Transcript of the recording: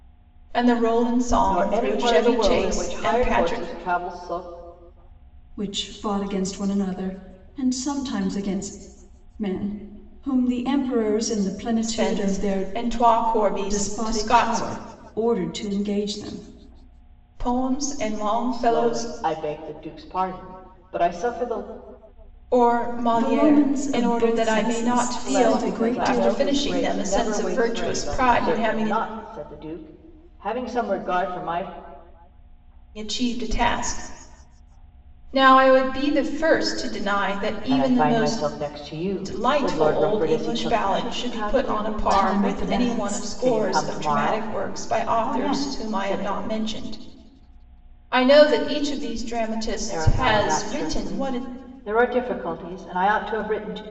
and the rolling song through Chevy Chase and Patrick, which fought against one another, and sometimes against men, whom the emperors in the plenitude of their despotic power ordered to engage them. Poems in Longfellow's I beg the Duke's pardon, but I suffer or Molière, in order that I may not feel, after finishing them, a sense of virtuous pride in having not, said the Duke, having some regard for my achieved a task. Now I would be the first to deny that even the most delightful old English ballad should be put on a par with any one of scores of dramatic works by authors whom I have not mentioned. I know that each of these dramatists has written what it... There are difficulties, and I ought to have written